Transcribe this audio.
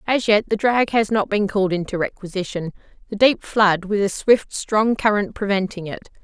As yet, the drag has not been called into requisition, the deep flood with a swift, strong current preventing it.